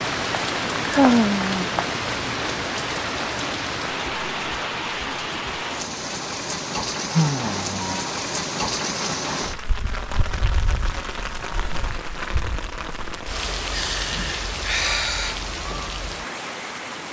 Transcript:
(no speech)